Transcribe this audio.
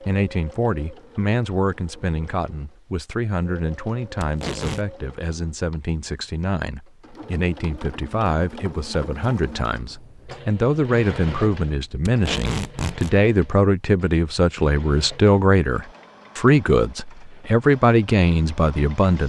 In 1840, a man's work in spinning cotton was 320 times as effective as in 1769. In 1855, it was 700 times. And though the rate of improvement is diminishing, today the productivity of such labor is still greater. Free goods. Everybody gains by the abundance